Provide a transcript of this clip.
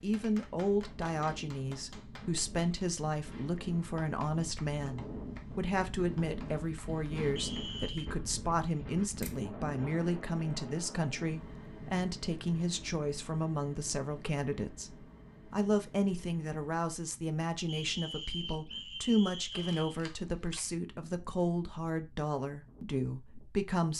Even old Diogenes, who spent his life looking for an honest man, would have to admit every 4 years that he could spot him instantly by merely coming to this country and taking his choice from among the several candidates. I love anything that arouses the imagination of a people too much given over to the pursuit of the cold, hard dollar do become